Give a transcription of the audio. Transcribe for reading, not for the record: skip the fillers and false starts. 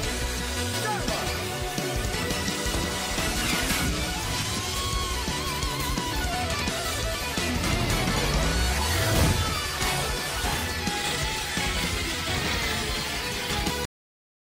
(no speech)